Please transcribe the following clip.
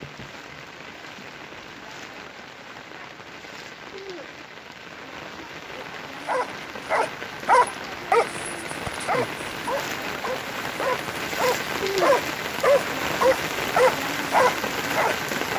(no speech)